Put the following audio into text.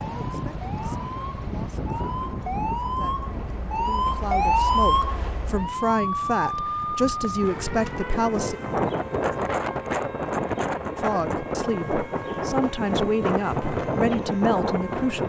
You expected to see the blossoms that were burning through that wreathing blue cloud of smoke from frying fat, just as you expect the palace fog asleep, sometimes waiting up, ready to melt in the crucible